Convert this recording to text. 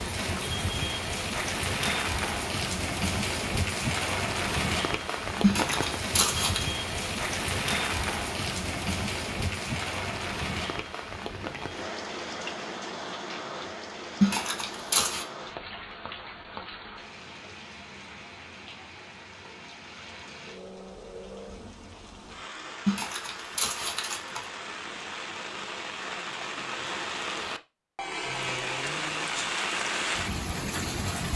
(no speech)